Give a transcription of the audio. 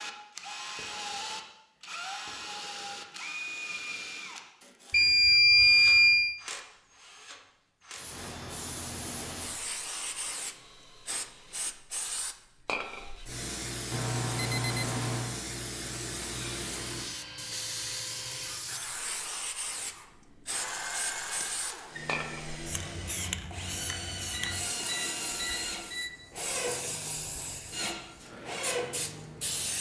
(no speech)